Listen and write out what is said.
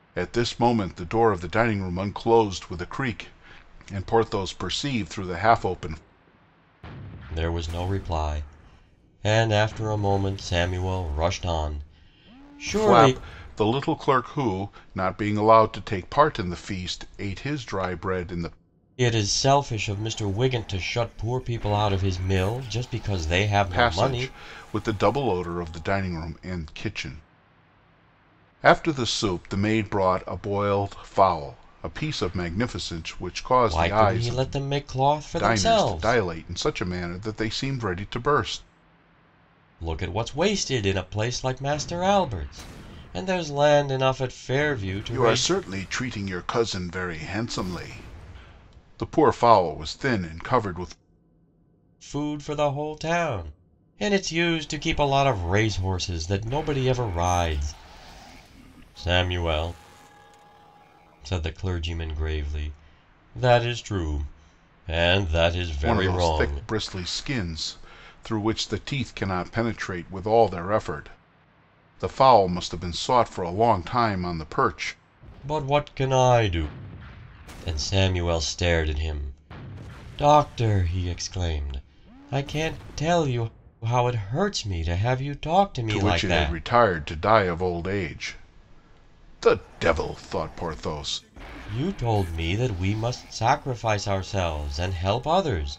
At this moment the door of the dining room unclosed with a creak, and Porthos perceived through the half open. There was no reply, and after a moment Samuel rushed on. Surely... Flap, the little clerk who, not being allowed to take part in the feast, ate his dry bread in the... It is selfish of Mr. Wigant to shut poor people out of his mill just because they have no money. With the double odor of the dining room and kitchen. After the soup, the maid brought a boiled fowl, a piece of magnificence which caused the eyes of he let them make cloth for themselves to dilate in such a manner that they seemed ready to burst. Look at what's wasted in a place like Master Albert's, and there's land enough at Fairview to... You are certainly treating your cousin very handsomely. The poor fowl was thin and covered with food for the whole town, and it's used to keep a lot of racehorses that nobody ever rides. Samuel, said the clergyman gravely, that is true, and that is very wrong. One of those thick, bristly skins, through which the teeth cannot penetrate with all their effort. The fowl must have been sought for a long time on the perch. But what can I do? And Samuel stared at him. Doctor, he exclaimed, I can't tell you how it hurts me to have you talk to me like that. To which it had retired to die of old age. The devil, thought Porthos. You told me that we must sacrifice ourselves and help others.